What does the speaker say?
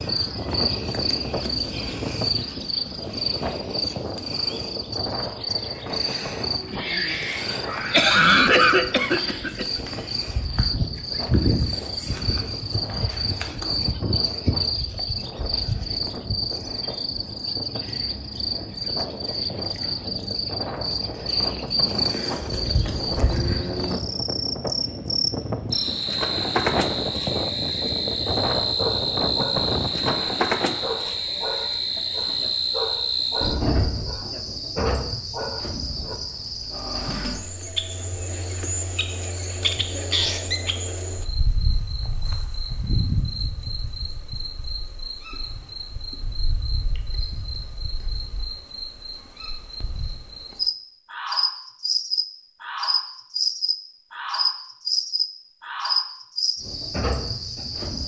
(no speech)